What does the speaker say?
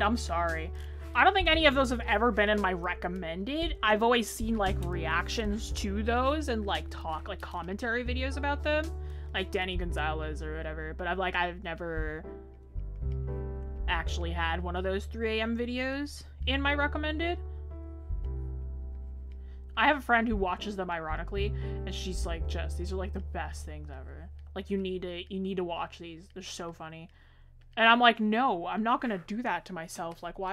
I'm sorry. I don't think any of those have ever been in my recommended. I've always seen, like, reactions to those and, like, commentary videos about them. Like Danny Gonzalez or whatever. But I've never actually had one of those 3 AM videos in my recommended. I have a friend who watches them ironically, and she's like, Jess, these are, like, the best things ever. Like, you need to watch these. They're so funny. And I'm like, no, I'm not gonna do that to myself. Like, why